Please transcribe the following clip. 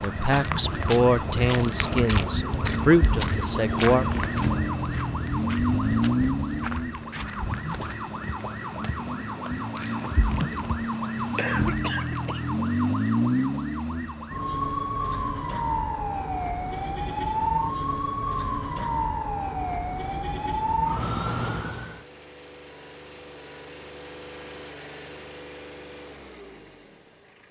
Their packs bore tanned skins, fruit of the saguaro.